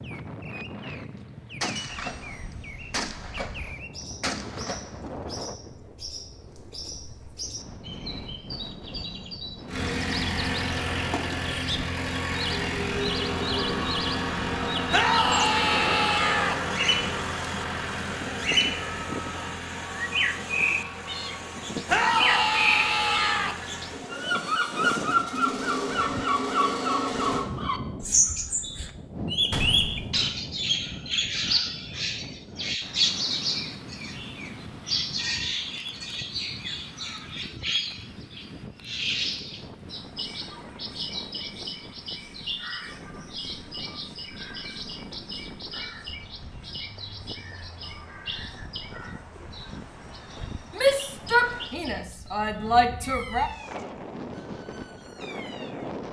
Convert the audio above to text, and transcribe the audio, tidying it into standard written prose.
I'd like to wrap.